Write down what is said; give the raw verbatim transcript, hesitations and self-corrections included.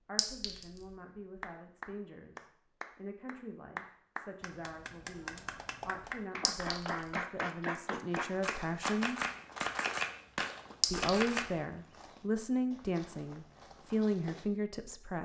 Our position will not be without its dangers. In a country life, such as ours will be, ought we not to bear in mind the evanescent nature of passions? Be always there, listening, dancing, feeling her fingertips press.